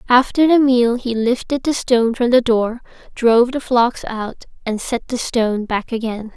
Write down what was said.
After the meal, he lifted the stone from the door, drove the flocks out, and set the stone back again.